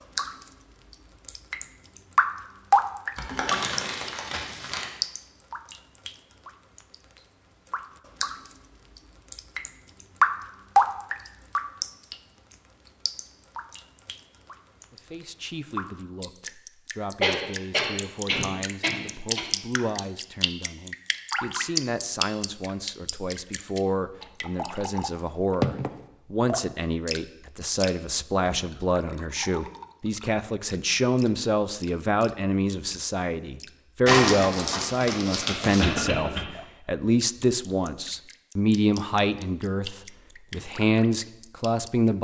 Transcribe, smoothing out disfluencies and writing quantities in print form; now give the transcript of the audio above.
The face chiefly but he looked, dropping his gaze 3 or 4 times, and the Pope's blue eyes turned on him. He had seen that silence once or twice before in the presence of a horror. Once, at any rate, at the sight of a splash of blood on her shoe. These Catholics had shown themselves the avowed enemies of society. Very well, then society must defend itself. At least this once. Medium height and girth, with hands clasping the